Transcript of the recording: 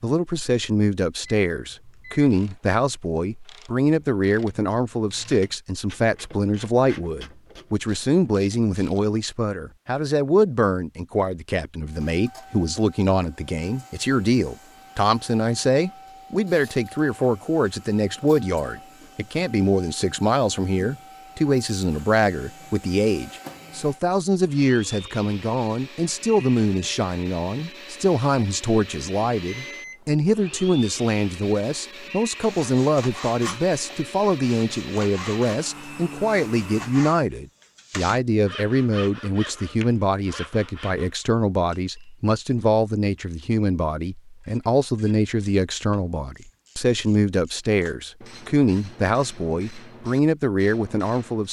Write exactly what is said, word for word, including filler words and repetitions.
The little procession moved upstairs, Cooney, the houseboy, bringing up the rear with an armful of sticks and some fat splinters of lightwood, which were soon blazing with an oily sputter. "How does that wood burn?" inquired the captain of the mate, who was looking on at the game. "It's your deal." "Thompson, I say, we'd better take three or four cords at the next wood yard. It can't be more than six miles from here." Two aces and a bragger, with the age. So thousands of years have come and gone, and still the moon is shining on, still Heim's torch is lighted. And hitherto in this land of the West, most couples in love have thought it best to follow the ancient way of the rest and quietly get united. The idea of every mode in which the human body is affected by external bodies must involve the nature of the human body and also the nature of the external body. The procession moved upstairs, Cooney, the houseboy, bringing up the rear with an armful of